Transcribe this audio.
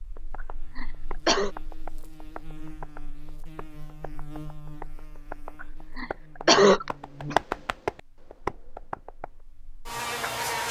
(no speech)